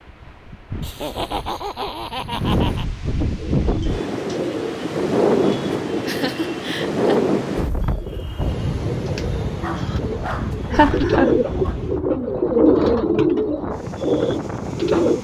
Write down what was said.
(no speech)